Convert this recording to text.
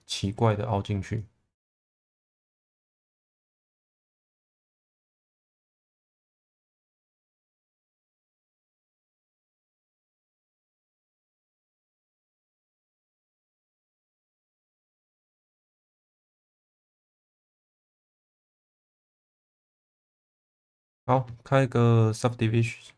奇怪的凹进去。好，开个 subdivision。